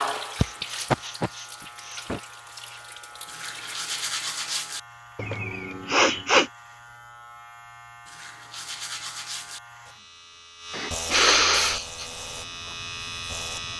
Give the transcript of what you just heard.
(no speech)